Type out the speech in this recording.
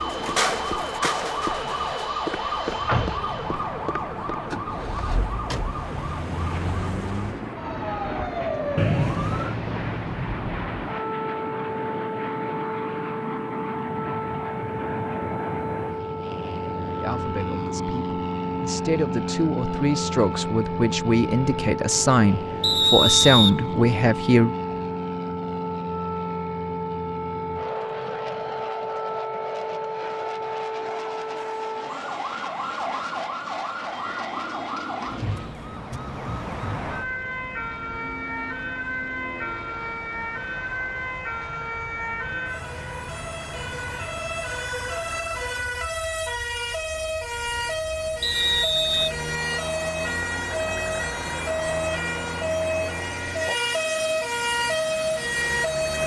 Alphabet of its people, instead of the 2 or 3 strokes with which we indicate a sign for a sound we have here.